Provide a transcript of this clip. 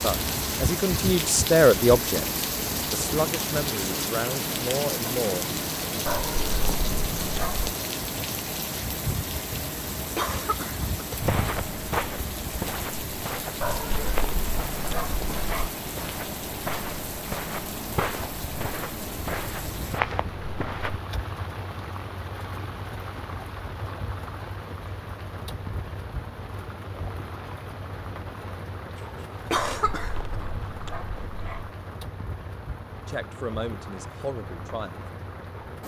But, as he continued to stare at the object, the sluggish memory was roused more and more. Checked for a moment in his horrible triumph.